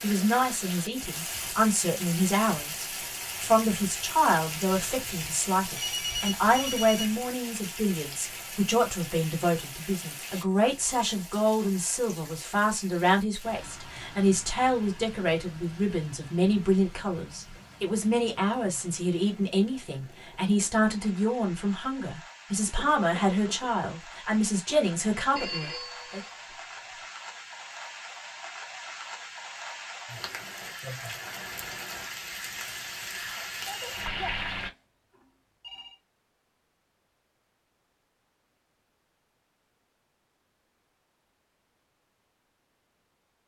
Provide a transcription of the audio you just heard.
He was nice in his eating, uncertain in his hours, fond of his child, though affecting to slight it, and idled away the mornings at billiards, which ought to have been devoted to business. A great sash of gold and silver was fastened around his waist, and his tail was decorated with ribbons of many brilliant colours. It was many hours since he had eaten anything, and he started to yawn from hunger. Mrs. Palmer had her child, and Mrs. Jennings her carpet work.